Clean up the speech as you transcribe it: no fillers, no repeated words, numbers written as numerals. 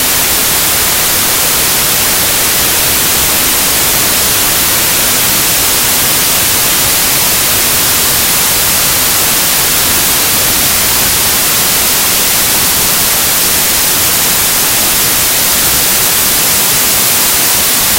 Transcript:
(no speech)